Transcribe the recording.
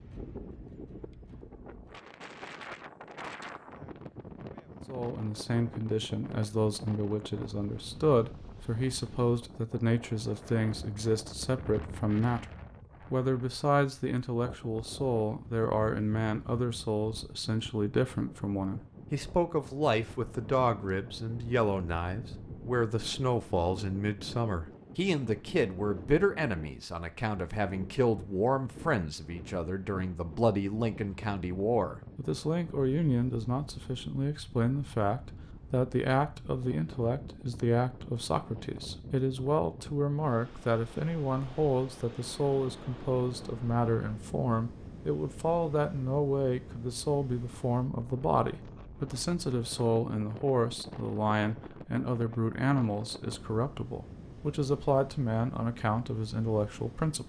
It's all in the same condition as those under which it is understood, for he supposed that the natures of things exist separate from matter. Whether besides the intellectual soul there are in man other souls essentially different from one another. He spoke of life with the dog ribs and yellow knives, where the snow falls in midsummer. He and the kid were bitter enemies on account of having killed warm friends of each other during the bloody Lincoln County War. But this link or union does not sufficiently explain the fact that the act of the intellect is the act of Socrates. It is well to remark that if anyone holds that the soul is composed of matter and form, it would follow that in no way could the soul be the form of the body. But the sensitive soul in the horse, the lion, and other brute animals is corruptible, which is applied to man on account of his intellectual principle.